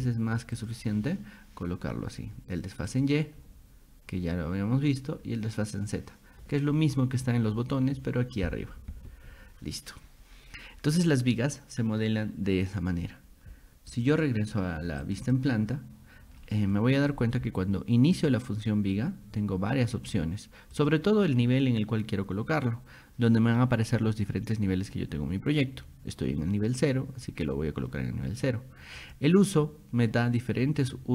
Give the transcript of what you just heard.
Es más que suficiente colocarlo así. El desfase en Y, que ya lo habíamos visto, y el desfase en Z, que es lo mismo que está en los botones, pero aquí arriba. Listo. Entonces las vigas se modelan de esa manera. Si yo regreso a la vista en planta, me voy a dar cuenta que cuando inicio la función viga, tengo varias opciones, sobre todo el nivel en el cual quiero colocarlo, donde me van a aparecer los diferentes niveles que yo tengo en mi proyecto. Estoy en el nivel 0, así que lo voy a colocar en el nivel 0. El uso me da diferentes